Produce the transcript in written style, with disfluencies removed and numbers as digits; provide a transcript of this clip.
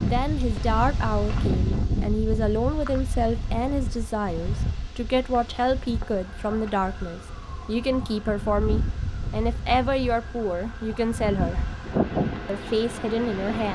Then his dark hour came, and he was alone with himself and his desires to get what help he could from the darkness. "You can keep her for me, and if ever you are poor, you can sell her," her face hidden in her hand.